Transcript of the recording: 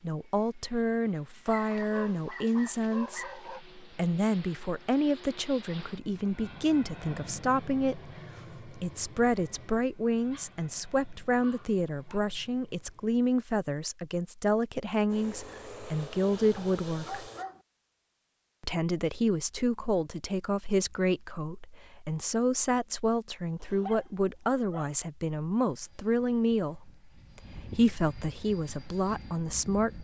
No altar, no fire, no incense. And then, before any of the children could even begin to think of stopping it, it spread its bright wings and swept round the theatre, brushing its gleaming feathers against delicate hangings and gilded woodwork. He pretended that he was too cold to take off his greatcoat, and so sat sweltering through what would otherwise have been a most thrilling meal. He felt that he was a blot on the smart